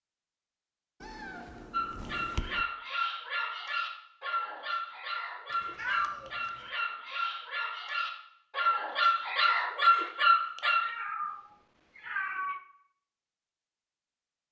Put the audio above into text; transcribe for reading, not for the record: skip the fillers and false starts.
(no speech)